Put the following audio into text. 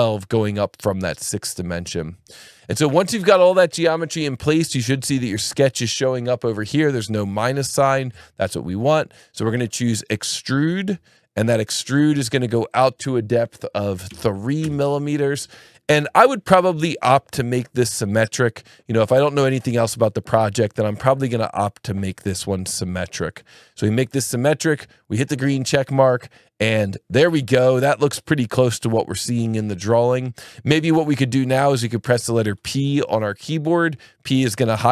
12 going up from that 6th dimension. And so once you've got all that geometry in place, you should see that your sketch is showing up over here. There's no minus sign. That's what we want. So we're going to choose extrude, and that extrude is going to go out to a depth of 3 millimeters. And I would probably opt to make this symmetric. You know, if I don't know anything else about the project, then I'm probably going to opt to make this one symmetric. So we make this symmetric, we hit the green check mark, and there we go. That looks pretty close to what we're seeing in the drawing. Maybe what we could do now is we could press the letter P on our keyboard. P is going to hide